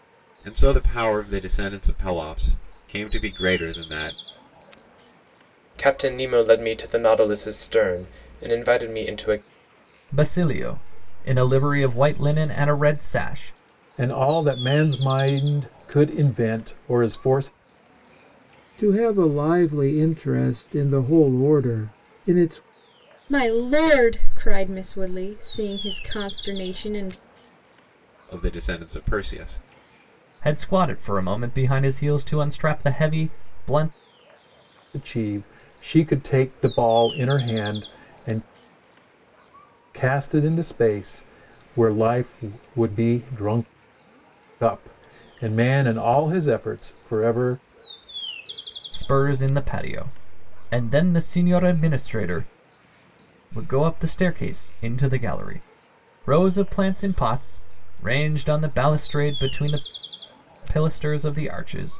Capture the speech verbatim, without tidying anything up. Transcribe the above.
And so the power of the descendants of Pelops came to be greater than that. Captain Nemo led me to the Nautilus's stern and invited me into a... Basilio, in a livery of white linen and a red sash, and all that man's mind could invent or his force, to have a lively interest in the whole order, in its... My lord, cried Miss Woodley, seeing his consternation and... of the descendants of Perseus, had squatted for a moment behind his heels to unstrap the heavy, blunt... achieve, she could take the ball in her hand and cast it into space, where life would be drunk up, and man and all his efforts forever... Spurs in the patio, and then the Signor Administrator would go up the staircase into the gallery. Rows of plants in pots, ranged on the balustrade between the pilasters of the arches,